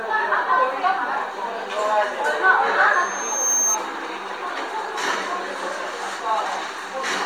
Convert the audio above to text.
(no speech)